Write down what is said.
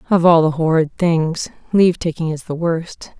Of all the horrid things, leave-taking is the worst.